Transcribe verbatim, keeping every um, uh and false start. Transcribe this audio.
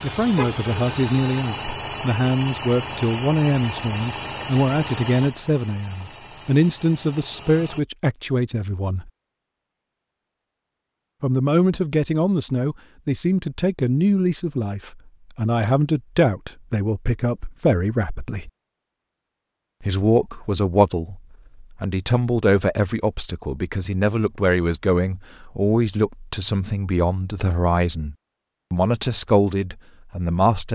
The framework of the hut is nearly up. The hands worked till one a m this morning, and were at it again at seven a m An instance of the spirit which actuates everyone. From the moment of getting on the snow, they seem to take a new lease of life, and I haven't a doubt they will pick up very rapidly. His walk was a waddle, and he tumbled over every obstacle because he never looked where he was going, always looked to something beyond the horizon. The monitor scolded, and the master